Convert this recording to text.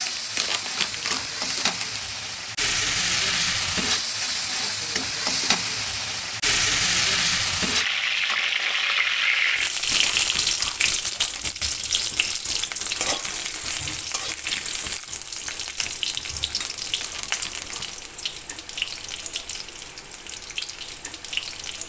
(no speech)